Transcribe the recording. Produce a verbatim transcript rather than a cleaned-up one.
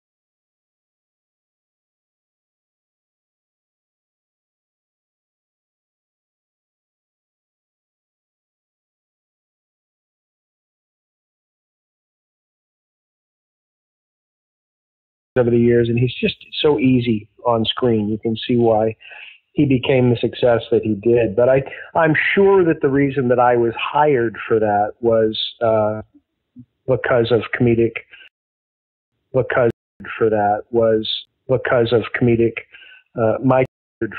Over the years, and he's just so easy on screen. You can see why he became the success that he did. But I, I'm sure that the reason that I was hired for that was uh, because of comedic. Because for that was because of comedic. Uh, my